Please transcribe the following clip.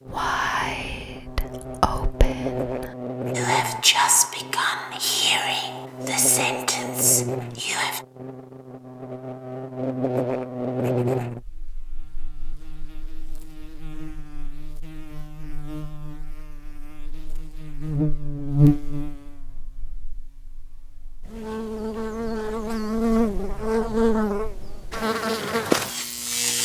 wide open. You have just begun hearing the sentence you have.